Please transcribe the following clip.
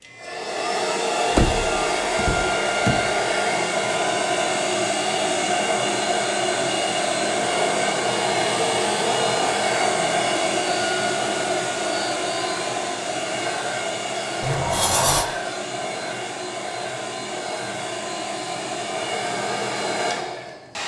(no speech)